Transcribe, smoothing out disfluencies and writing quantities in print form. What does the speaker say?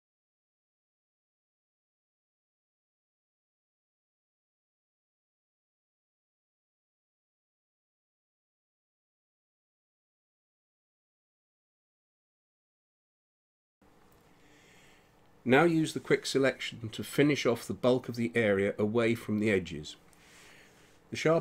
Now use the quick selection to finish off the bulk of the area away from the edges. The sharp